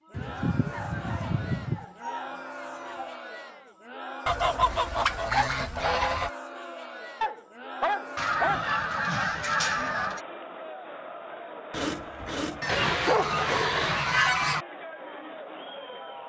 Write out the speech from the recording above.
(no speech)